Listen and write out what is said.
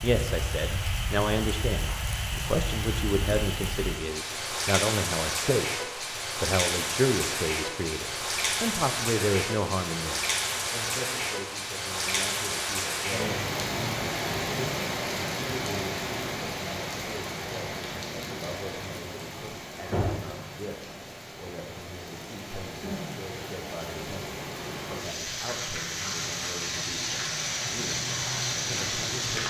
Yes, I said. Now I understand. The question which you would have me consider is not only how a trade, but how a luxurious trade is created. And possibly there is no harm in this.